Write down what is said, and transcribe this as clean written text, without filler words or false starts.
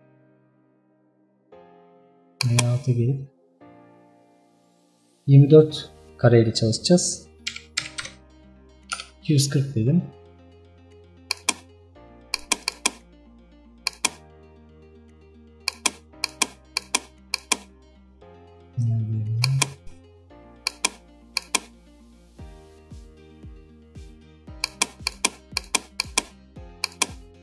Layout'a gelip 24 kareyle çalışacağız. 240 dedim.